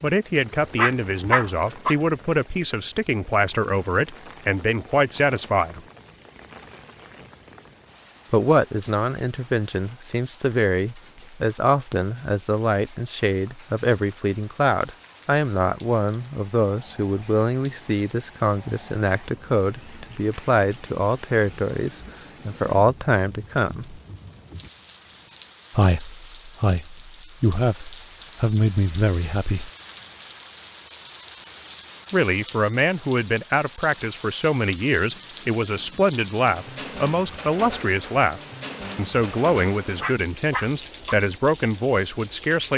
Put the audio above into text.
But if he had cut the end of his nose off, he would have put a piece of sticking plaster over it and been quite satisfied. But what is non-intervention seems to vary as often as the light and shade of every fleeting cloud. I am not one of those who would willingly see this Congress enact a code to be applied to all territories and for all time to come. Hi, you have made me very happy. Really, for a man who had been out of practice for so many years, it was a splendid laugh, a most illustrious laugh, and so glowing with his good intentions that his broken voice would scarcely